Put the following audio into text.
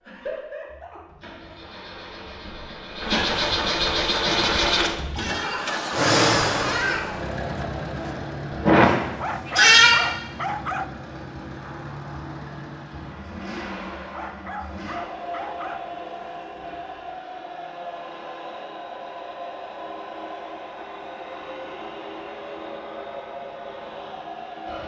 (no speech)